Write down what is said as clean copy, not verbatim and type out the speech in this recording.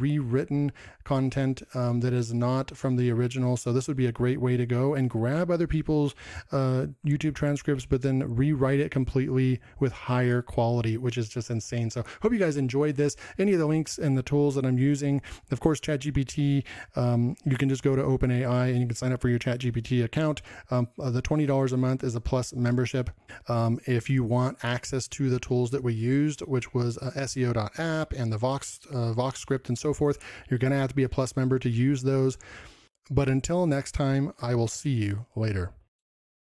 rewritten content that is not from the original. So this would be a great way to go and grab other people's YouTube transcripts, but then rewrite it completely with higher quality, which is just insane. So hope you guys enjoyed this. Any of the links and the tools that I'm using, of course, ChatGPT, you can just go to OpenAI and you can sign up for your ChatGPT account. The $20 a month is a plus membership. If you want access to the tools that we used, which was SEO.app and the Vox script and so forth, you're going to have to be a plus member to use those. But until next time, I will see you later.